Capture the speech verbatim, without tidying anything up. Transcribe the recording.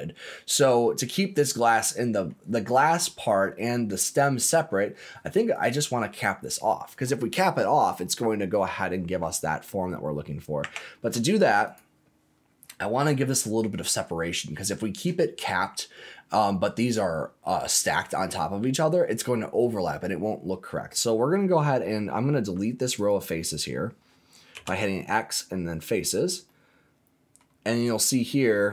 So to keep this glass in the, the glass part and the stem separate, I think I just want to cap this off, because if we cap it off, it's going to go ahead and give us that form that we're looking for. But to do that, I want to give this a little bit of separation, because if we keep it capped, um, but these are uh, stacked on top of each other, it's going to overlap and it won't look correct. So we're going to go ahead and I'm going to delete this row of faces here by hitting X and then faces. And you'll see here,